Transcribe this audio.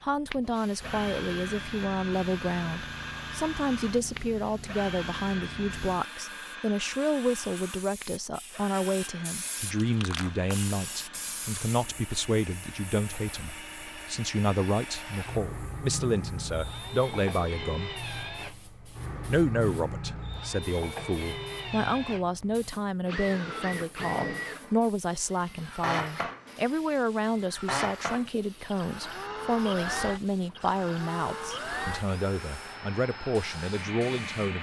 Hans went on as quietly as if he were on level ground. Sometimes he disappeared altogether behind the huge blocks. Then a shrill whistle would direct us on our way to him. He dreams of you day and night, and cannot be persuaded that you don't hate him, since you neither write nor call. Mr. Linton, sir, don't lay by your gun. No, no, Robert, said the old fool. My uncle lost no time in obeying the friendly call, nor was I slack in following. Everywhere around us we saw truncated cones, formerly so many fiery mouths. And turned over, and read a portion in a drawling tone of